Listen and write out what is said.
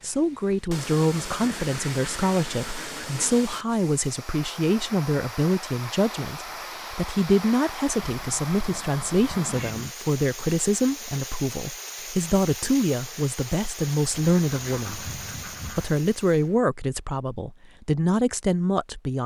So great was Jerome's confidence in their scholarship, and so high was his appreciation of their ability and judgment, that he did not hesitate to submit his translations to them for their criticism and approval. His daughter Tulia was the best and most learned of women, but her literary work, it is probable, did not extend much beyond